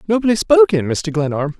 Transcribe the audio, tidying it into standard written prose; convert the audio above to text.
Nobly spoken, Mr. Glenarm.